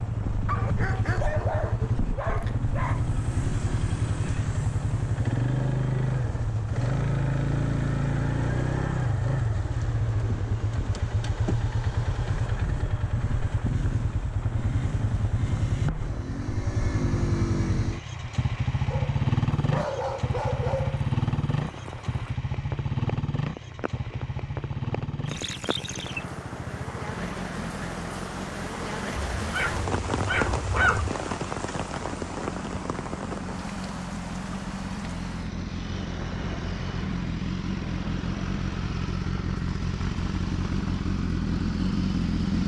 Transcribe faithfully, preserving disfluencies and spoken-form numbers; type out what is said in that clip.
(no speech)